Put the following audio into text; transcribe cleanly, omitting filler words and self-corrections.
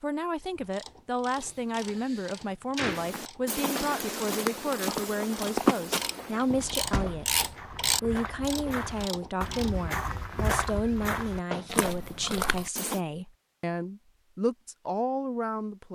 For now I think of it, the last thing I remember of my former life was being brought before the recorder for wearing boys' clothes. Now, Mr. Elliot, will you kindly retire with Dr. Moore, while Stone, Martin, and I hear what the chief has to say? And looked all around the place.